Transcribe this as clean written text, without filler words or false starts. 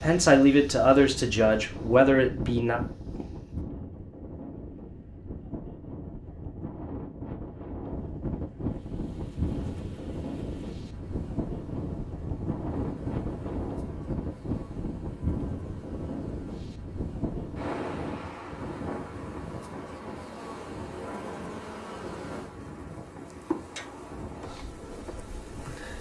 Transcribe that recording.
Hence I leave it to others to judge, whether it be not.